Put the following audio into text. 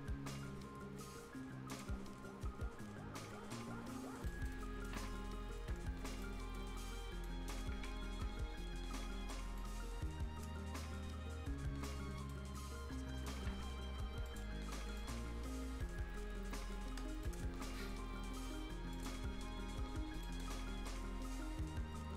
(no speech)